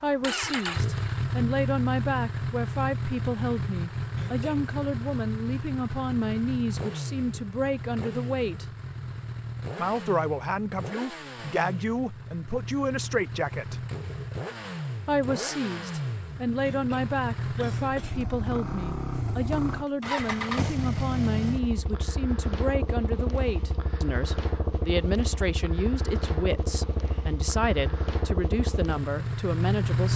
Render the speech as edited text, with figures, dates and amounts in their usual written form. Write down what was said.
I was seized and laid on my back, where 5 people held me, a young colored woman leaping upon my knees, which seemed to break under the weight. "Mount, or I will handcuff you, gag you, and put you in a straitjacket." I was seized and laid on my back, where 5 people held me, a young colored woman leaping upon my knees, which seemed to break under the weight. The administration used its wits and decided to reduce the number to a manageable